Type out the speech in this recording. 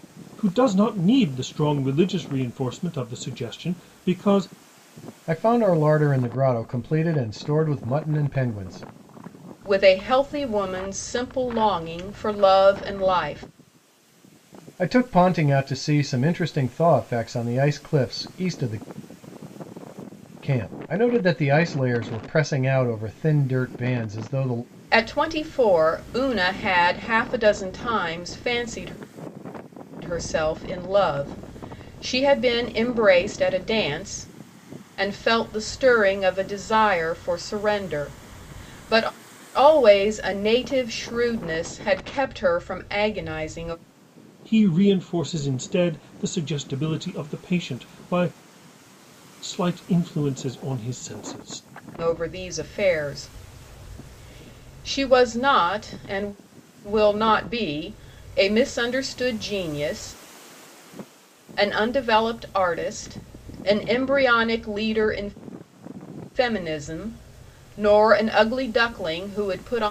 who does not need the strong religious reinforcement of the suggestion because... I found our larder in the grotto completed and stored with mutton and penguins. With a healthy woman's simple longing for love and life. I took Ponting out to see some interesting thaw effects on the ice cliffs east of the camp. I noted that the ice layers were pressing out over thin dirt bands as though the... At 24, Una had half a dozen times fancied herself in love. She had been embraced at a dance and felt the stirring of a desire for surrender. But always a native shrewdness had kept her from agonizing. He reinforces instead the suggestibility of the patient by slight influences on his senses. Over these affairs. She was not, and will not be, a misunderstood genius, an undeveloped artist, an embryonic leader in feminism, nor an ugly duckling who would put